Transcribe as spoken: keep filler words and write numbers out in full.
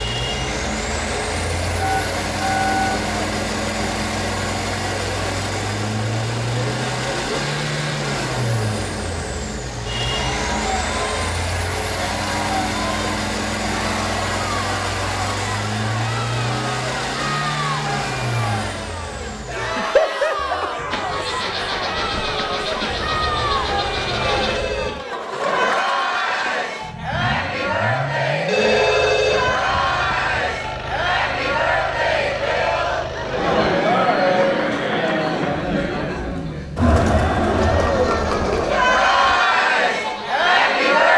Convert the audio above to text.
(no speech)